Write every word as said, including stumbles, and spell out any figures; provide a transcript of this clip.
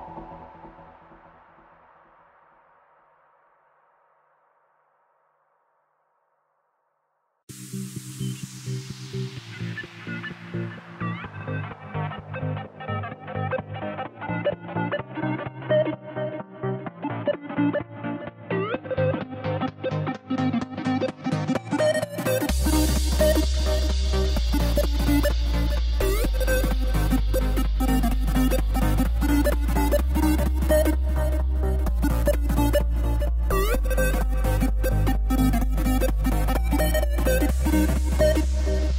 (no speech)